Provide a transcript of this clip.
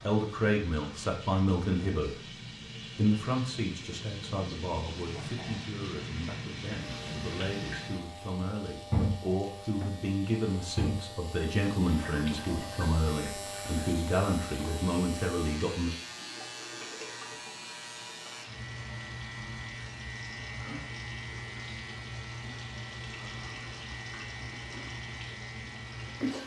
Elder Craig Mill, Slackline Milton Hibbert. In the front seats just outside the bar were 50 jurors and back of them were the ladies who had come early, or who had been given the seats of their gentlemen friends who had come early, and whose gallantry had momentarily gotten